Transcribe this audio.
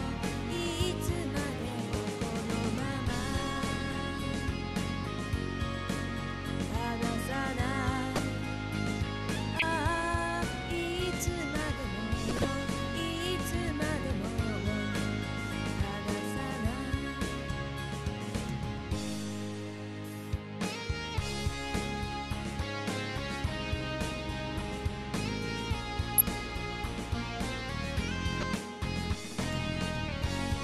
(no speech)